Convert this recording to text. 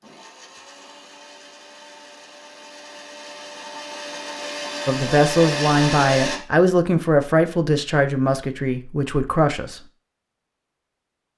Of the vessels lying by it, I was looking for a frightful discharge of musketry which would crush us.